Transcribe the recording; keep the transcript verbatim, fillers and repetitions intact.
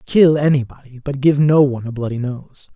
kill anybody, but give no one a bloody nose.